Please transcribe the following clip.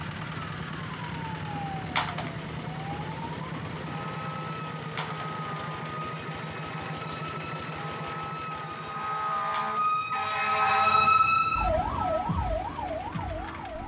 (no speech)